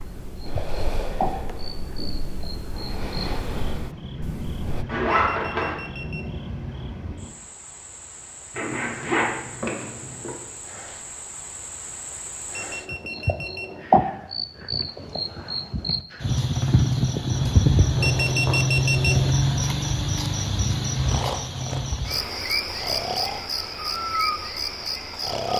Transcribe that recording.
(no speech)